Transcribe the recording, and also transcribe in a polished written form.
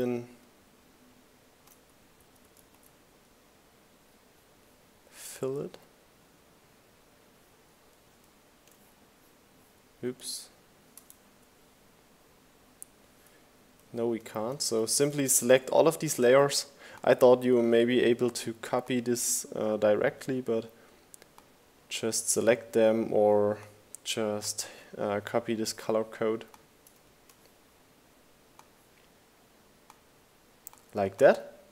fill it. Oops. No, we can't. So simply select all of these layers. I thought you may be able to copy this directly, but just select them or just copy this color code. Like that.